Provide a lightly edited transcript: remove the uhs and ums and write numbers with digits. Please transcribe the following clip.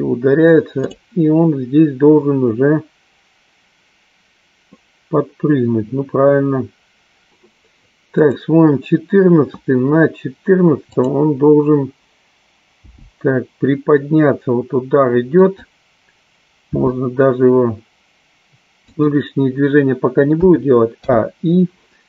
ударяется, и он здесь должен уже подпрыгнуть. Ну правильно. Так, смотрим 14 на 14 он должен так приподняться. Вот удар идет. Можно даже его, ну, лишние движения пока не будет делать. И